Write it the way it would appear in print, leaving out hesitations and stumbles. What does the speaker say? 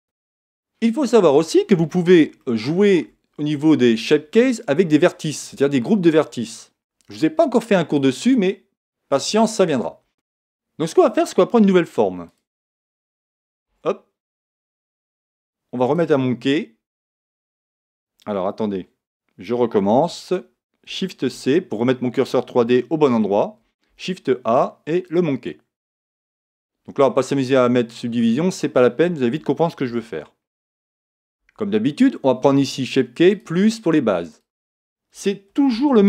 Il faut savoir aussi que vous pouvez jouer au niveau des shape cases avec des vertices, c'est-à-dire des groupes de vertices. Je ne vous ai pas encore fait un cours dessus, mais patience, ça viendra. Donc ce qu'on va faire, c'est qu'on va prendre une nouvelle forme. Hop. On va remettre un monkey. Alors attendez, je recommence. Shift C pour remettre mon curseur 3D au bon endroit. Shift A et le monkey. Donc là, on va pas s'amuser à mettre subdivision, c'est pas la peine, vous allez vite comprendre ce que je veux faire. Comme d'habitude, on va prendre ici Shape Key plus pour les bases. C'est toujours le même.